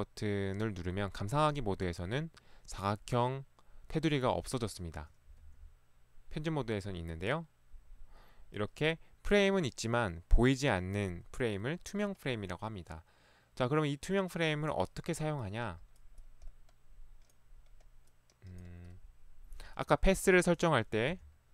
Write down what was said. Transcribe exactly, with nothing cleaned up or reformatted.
버튼을 누르면 감상하기 모드에서는 사각형 테두리가 없어졌습니다. 편집 모드에서는 있는데요. 이렇게 프레임은 있지만 보이지 않는 프레임을 투명 프레임이라고 합니다. 자, 그러면 이 투명 프레임을 어떻게 사용하냐? 음, 아까 패스를 설정할 때